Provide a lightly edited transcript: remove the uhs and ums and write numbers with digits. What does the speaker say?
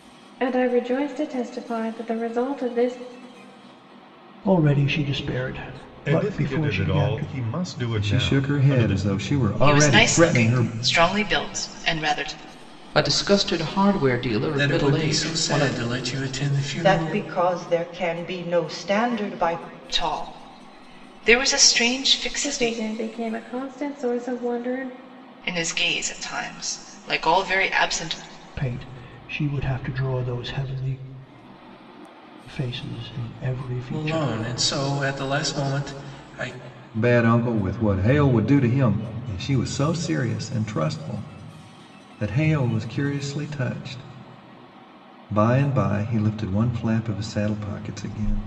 And I rejoice to testify that the result of this... Already she despaired. And but if he did it all, he must do it. She shook her head as though she were already threatening her. He was nice-looking, strongly built, and rather... A disgusted hardware dealer of middle age. So sad to let you attend the funeral. That because there can be no standard by... Tall. There was a strange fixity... It became a constant source of wonder. In his gaze at times, like all very absent... Paint. She would have to draw those heavenly faces in every feature. Alone, and so, at the last moment, I... Bad uncle with what Hale would do to him, and she was so serious and trustful that Hale was curiously touched. By and by, he lifted one flap of his saddle pockets again.